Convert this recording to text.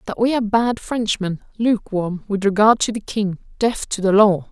that we are bad Frenchmen, lukewarm with regard to the king, deaf to the law.